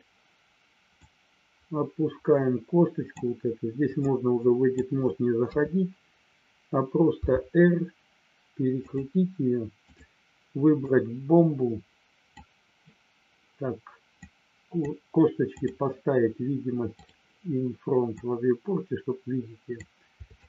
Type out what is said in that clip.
Опускаем косточку вот эту. Здесь можно уже в Edit Mode не заходить, а просто R, перекрутить ее, выбрать бомбу. Так, косточки поставить видимость in front в viewport, чтобы видеть ее.